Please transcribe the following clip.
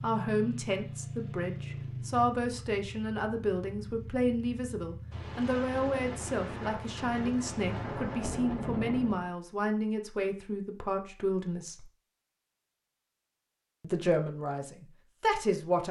Our home tents, the bridge, Tsavo station and other buildings were plainly visible, and the railway itself, like a shining snake, could be seen for many miles winding its way through the parched wilderness. The German rising. That is what